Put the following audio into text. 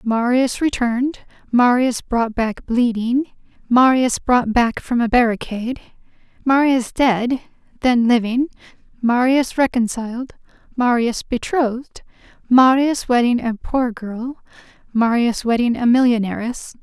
Marius returned. Marius brought back bleeding. Marius brought back from a barricade. Marius dead, then living. Marius reconciled. Marius betrothed. Marius wedding a poor girl. Marius wedding a millionairess.